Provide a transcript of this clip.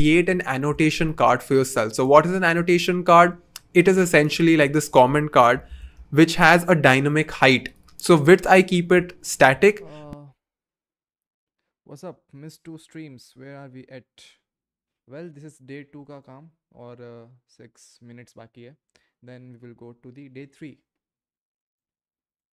create an annotation card for yourself. So what is an annotation card? It is essentially like this comment card which has a dynamic height. So width, I keep it static. What's up? Missed 2 streams. Where are we at? Well, this is day 2 ka kaam or 6 minutes baki hai. Then we will go to the day 3.